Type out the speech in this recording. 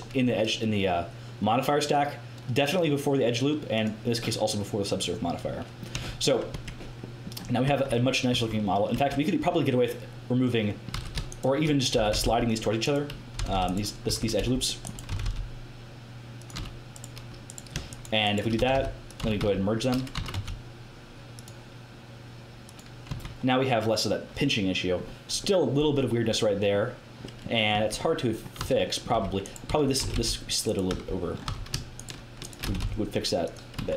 in the modifier stack, definitely before the edge loop, and in this case also before the subsurf modifier. So now we have a much nicer looking model. In fact, we could probably get away with removing, or even just sliding these towards each other, these edge loops. And if we do that, let me go ahead and merge them. Now we have less of that pinching issue. Still a little bit of weirdness right there, and it's hard to fix, probably. Probably this slid a little bit over would fix that.